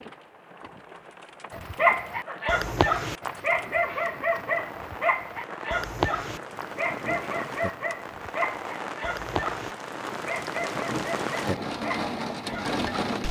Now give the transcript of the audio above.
(no speech)